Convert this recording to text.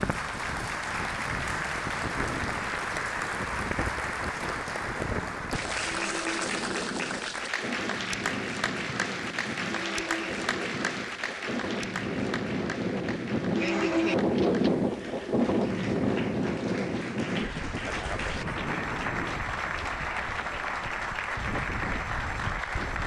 (no speech)